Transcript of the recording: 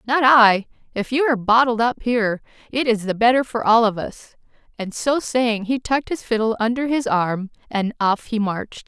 Not I. If you are bottled up here, it is the better for all of us." And so saying, he tucked his fiddle under his arm, and off he marched.